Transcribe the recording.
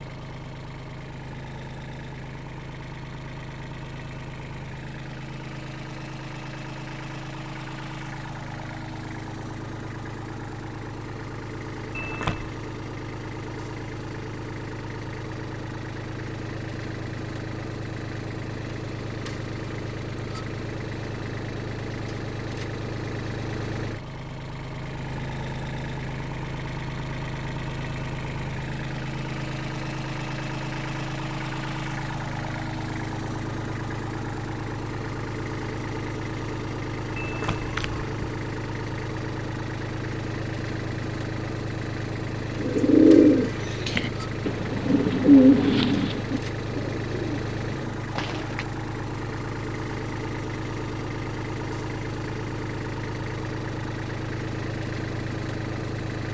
(no speech)